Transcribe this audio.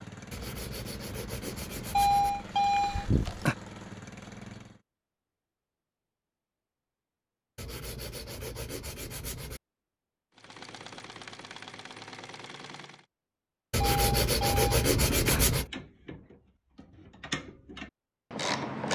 (no speech)